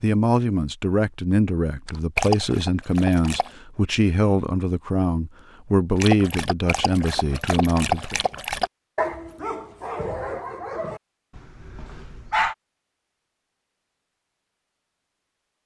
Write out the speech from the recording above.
the emoluments, direct and indirect, of the places and commands which he held under the crown were believed at the Dutch embassy to amount to